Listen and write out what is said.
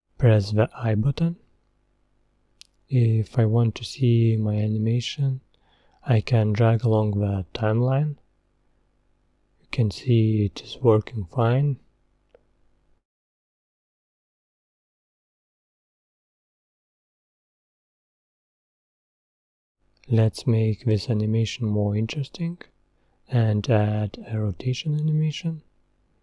press the I button. If I want to see my animation, I can drag along the timeline. You can see it is working fine. Let's make this animation more interesting and add a rotation animation.